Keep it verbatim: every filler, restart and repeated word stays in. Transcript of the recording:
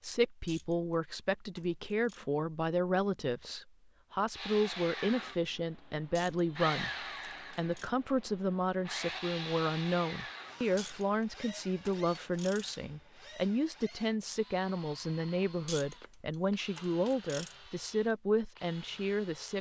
Sick people were expected to be cared for by their relatives. Hospitals were inefficient and badly run, and the comforts of the modern sick room were unknown. Here, Florence conceived a love for nursing and used to tend sick animals in the neighborhood, and when she grew older, to sit up with and cheer the sick